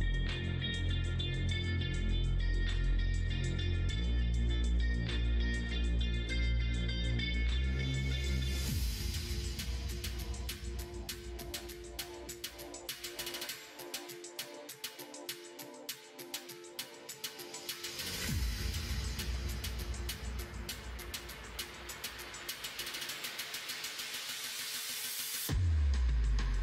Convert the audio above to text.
(no speech)